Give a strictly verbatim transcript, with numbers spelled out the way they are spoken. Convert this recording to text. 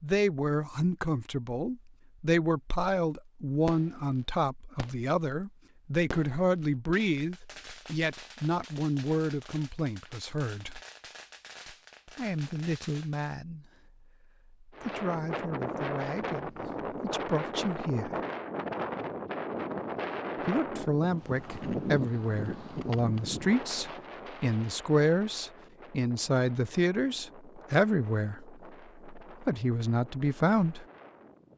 They were uncomfortable, they were piled one on top of the other, they could hardly breathe, yet not one word of complaint was heard. "I am the little man, the driver of the wagon which brought you here." He looked for Lamp-Wick everywhere, along the streets, in the squares, inside the theatres, everywhere, but he was not to be found.